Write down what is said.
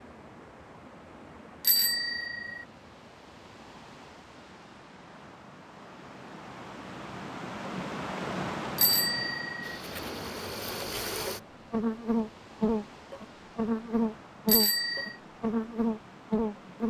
(no speech)